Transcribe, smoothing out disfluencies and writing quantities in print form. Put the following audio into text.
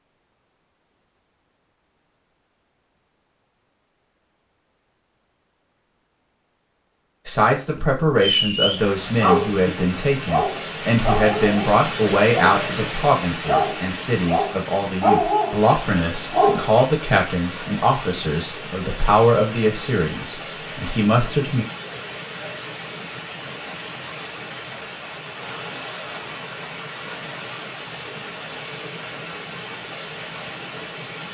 Besides the preparations of those men who had been taken, and who had been brought away out of the provinces and cities of all the youth, Holofernes called the captains and officers of the power of the Assyrians, and he mustered